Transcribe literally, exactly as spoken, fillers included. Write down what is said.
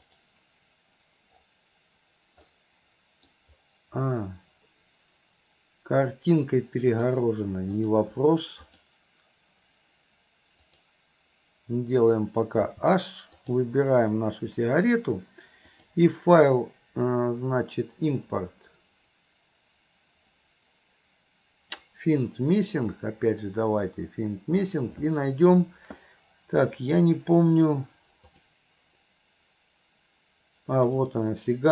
А, картинкой перегорожена, не вопрос. Делаем пока H, выбираем нашу сигарету и файл, значит, импорт find missing, опять же давайте find missing и найдем, так, я не помню, а вот она, сигара.